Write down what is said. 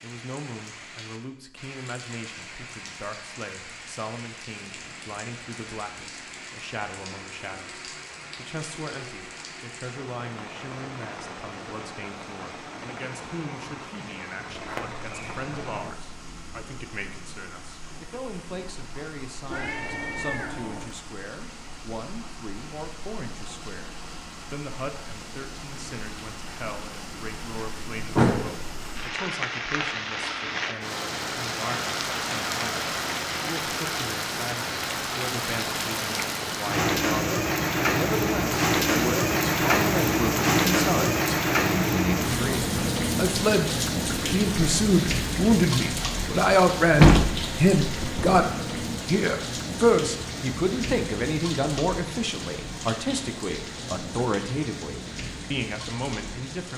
There was no moon, and Lelouch's keen imagination pictured the dark sleigh, Solomon Kane, gliding through the blackness, a shadow among the shadows. The chests were empty, their treasure lying in a shimmering mass upon the blood-stained floor. And against whom should he be in action but against friends of ours? I think it may concern us. If throwing flakes of various sizes, some 2 inches square, 1, 3, or 4 inches square. Then the hut and the 13 sinners went to hell in a great roar of flaming smoke. A close occupation was for the general environment at the same time. We had put them in silence, the other band of leaving us to wide and broad. Nevertheless, there was a strong network of insides, I fled, being pursued, wounded me, but I outran him, got here first. You couldn't think of anything done more efficiently, artistically, authoritatively. Being at the moment indifferent